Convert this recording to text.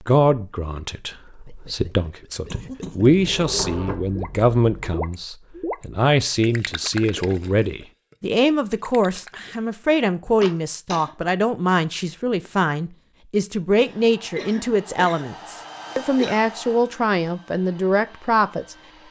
"God grant it," said Don Quixote. "We shall see when the government comes, and I seem to see it already." The aim of the course, I'm afraid I'm quoting Miss Stalk, but I don't mind, she's really fine, is to break nature into its elements. From the actual triumph and the direct profits